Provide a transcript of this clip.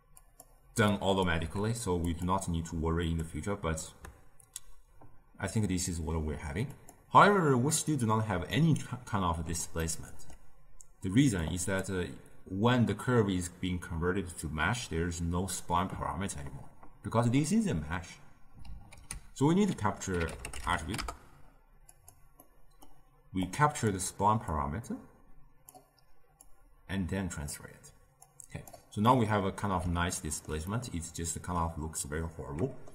done automatically, so we do not need to worry in the future, but I think this is what we're having. However, we still do not have any kind of displacement. The reason is that when the curve is being converted to mesh, there's no spline parameter anymore, because this is a mesh. So we need to capture attribute. We capture the spline parameter and then transfer it. Okay, so now we have a kind of nice displacement. It just kind of looks very horrible.